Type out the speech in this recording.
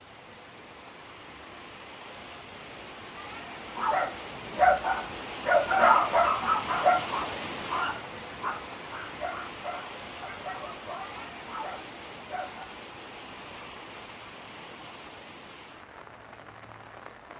(no speech)